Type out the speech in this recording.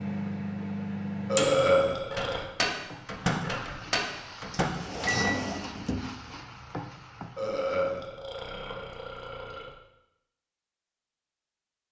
(no speech)